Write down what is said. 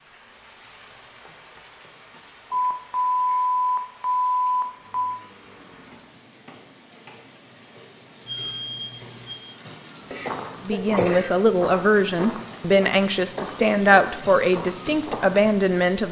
Begin with a little aversion. Been anxious to stand out for a distinct abandonment of